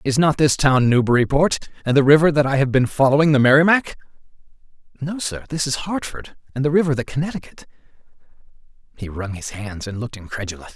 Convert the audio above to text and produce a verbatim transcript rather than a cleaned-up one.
Is not this town Newburyport, and the river that I have been following the Merrimack? No, sir, this is Hartford, and the river the Connecticut. He wrung his hands and looked incredulous.